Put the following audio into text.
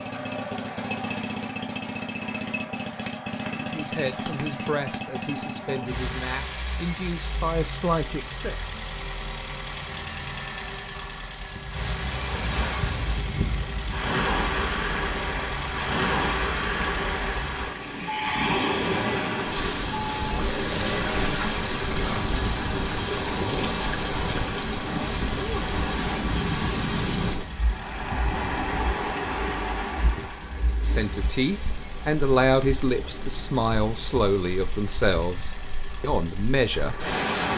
His head from his breast as he suspended his nap, induced by a slight excess. Centre teeth, and allowed his lips to smile slowly of themselves, beyond measure.